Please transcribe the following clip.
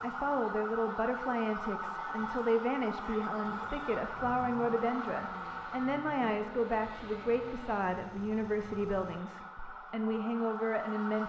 I follow their little butterfly antics until they vanish behind the thicket of flowering rhododendra, and then my eyes go back to the great facade of the university buildings, and we hang over an immense